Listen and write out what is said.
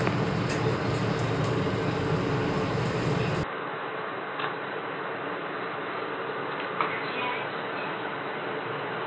(no speech)